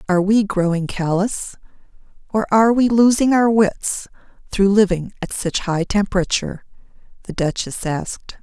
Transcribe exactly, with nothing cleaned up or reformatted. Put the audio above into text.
Are we growing callous? Or are we losing our wits through living at such high temperature? The Duchess asked.